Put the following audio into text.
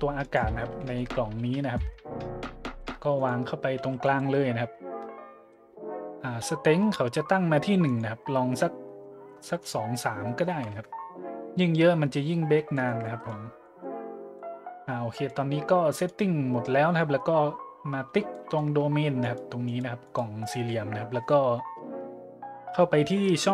ตัวอากาศนะครับในกล่องนี้นะครับก็วางเข้าไปตรงกลางเลยนะครับสเต็งเขาจะตั้งมาที่1นะครับลองสัก2-3ก็ได้นะครับยิ่งเยอะมันจะยิ่งเบรกนานนะครับผมโอเคตอนนี้ก็เซตติ้งหมดแล้วนะครับแล้วก็มาติ๊กตรงโดเมนนะครับตรงนี้นะครับกล่องสี่เหลี่ยมนะครับแล้วก็เข้าไปที่ช่อง